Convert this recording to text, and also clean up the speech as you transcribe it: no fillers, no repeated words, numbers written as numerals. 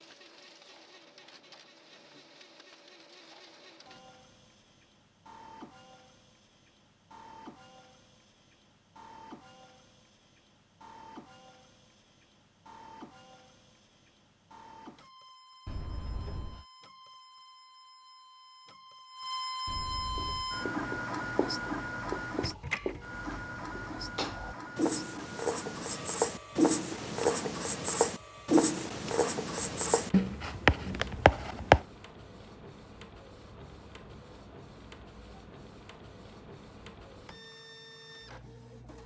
(no speech)